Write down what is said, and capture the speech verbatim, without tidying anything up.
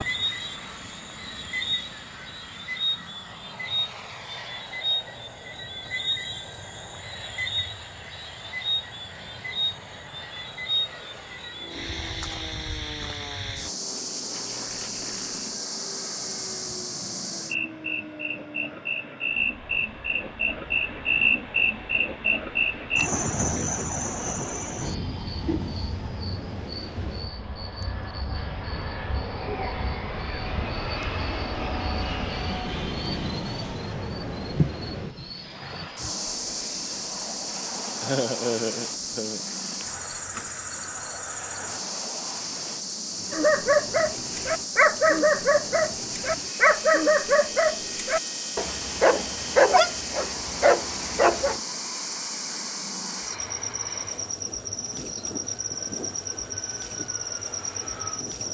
(no speech)